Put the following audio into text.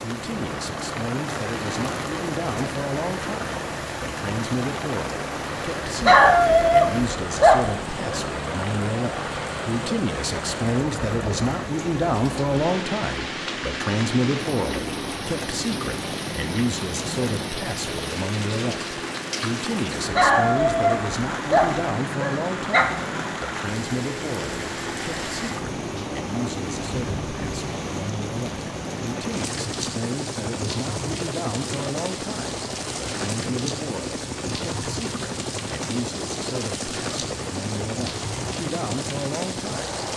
Eugenius explained that it was not driven down for a long time, but transmitted orally, kept secret, and used as a sort of password to 9/11. Eugenius explained that it was not written down for a long time, but transmitted orally, kept secret, and used as a sort of password to 9/11. Eugenius explained that it was not written down for a long time, but transmitted orally, kept secret, and used as a sort of password to 9/11. Eugenius explained that it was not written down for a long time, but transmitted orally, kept secret, and used as a sort of password to 9/11. Down for a long time.